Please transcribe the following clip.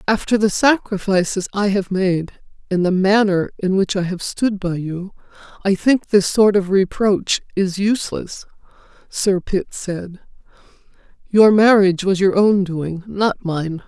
After the sacrifices I have made, and the manner in which I have stood by you, I think this sort of reproach is useless, Sir Pitt said. Your marriage was your own doing, not mine.